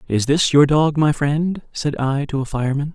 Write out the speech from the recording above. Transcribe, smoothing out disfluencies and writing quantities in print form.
"Is this your dog, my friend?" said I to a fireman.